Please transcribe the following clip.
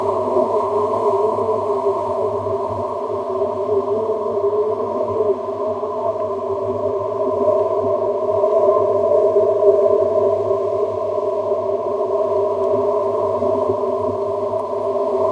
(no speech)